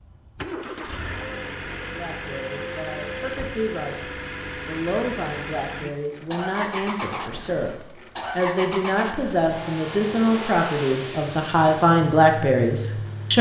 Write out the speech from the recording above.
Blackberries that are perfectly ripe. The low-vine blackberries will not answer for syrup, as they do not possess the medicinal properties of the high-vine blackberries.